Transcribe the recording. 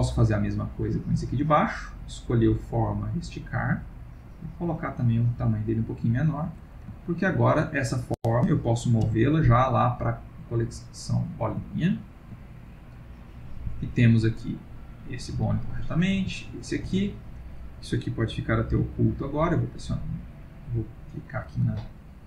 Posso fazer a mesma coisa com esse aqui de baixo, escolher o forma esticar, e colocar também o tamanho dele um pouquinho menor, porque agora essa forma eu posso movê-la já lá para a coleção bolinha. E temos aqui esse bone corretamente, esse aqui. Isso aqui pode ficar até oculto agora. Eu vou clicar aqui